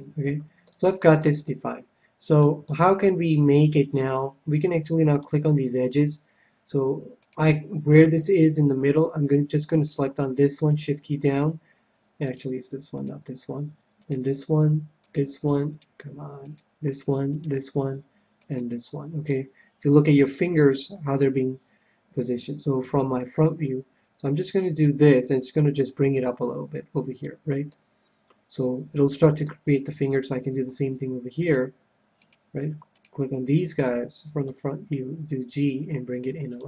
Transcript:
Okay, so I've got this defined. So how can we make it now? We can actually now click on these edges. So where this is in the middle, I'm just going to select on this one, shift key down. Actually it's this one, not this one. And this one, come on, this one, and this one. Okay, if you look at your fingers, how they're being positioned. So from my front view, so I'm just going to do this, and it's going to just bring it up a little bit over here, right? So it'll start to create the fingers. So I can do the same thing over here, right? Click on these guys from the front view, do G, and bring it in a little.